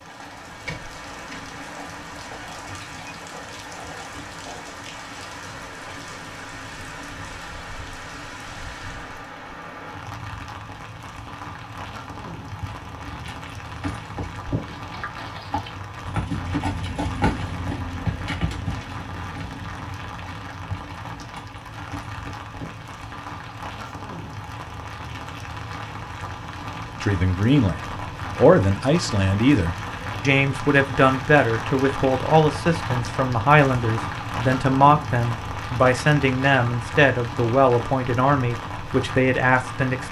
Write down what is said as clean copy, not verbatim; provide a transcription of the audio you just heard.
Or even Greenland, or even Iceland either. James would have done better to withhold all assistance from the Highlanders than to mock them by sending them instead of the well-appointed army which they had asked and expected.